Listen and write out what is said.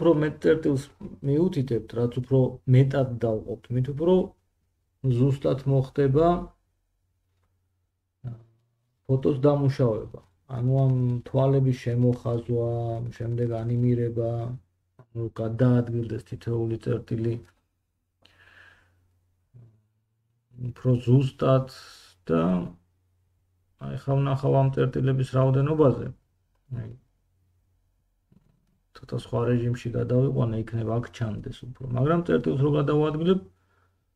უფრო მეტ წერტილს მიუთითებთ, რაც უფრო მეტად დავყოფთ, მით უფრო ზუსტად მოხდება ფოტოს დამუშავება. ანუ ამ თვალების შემოხაზვა, შემდეგ ანიმირება, ანუ გადაადგილდეს თითოეული წერტილი უფრო ზუსტად და აი ხა ვნახავ ამ წერტილების რაოდენობაზე. ცოტა სხვა რეჟიმში გადავიყვანე, იქნება აქ ჩანდეს უფრო. მაგრამ წერტილს რო გადავადგილებ,